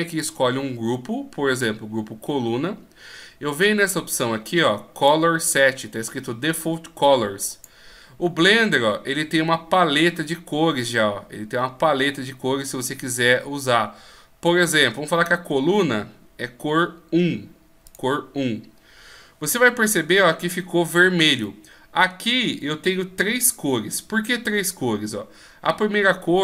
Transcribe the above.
Aqui escolhe um grupo, por exemplo, o grupo coluna. Eu venho nessa opção aqui, ó, Color Set, está escrito Default Colors. O Blender, ó, ele tem uma paleta de cores já, ó. Ele tem uma paleta de cores se você quiser usar. Por exemplo, vamos falar que a coluna é cor 1. Cor 1. Você vai perceber, ó, que ficou vermelho. Aqui eu tenho 3 cores. Por que 3 cores? Ó? A primeira cor